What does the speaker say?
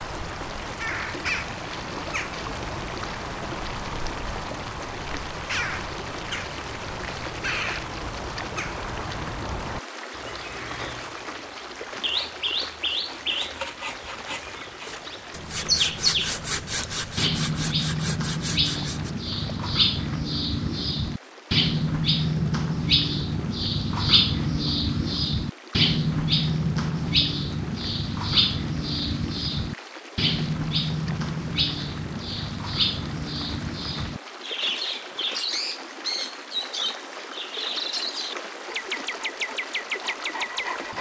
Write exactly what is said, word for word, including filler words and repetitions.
(no speech)